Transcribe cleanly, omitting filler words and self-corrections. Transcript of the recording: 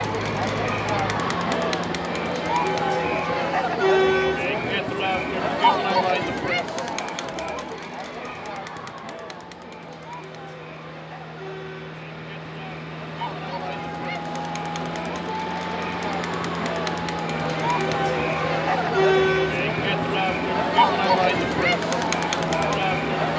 (no speech)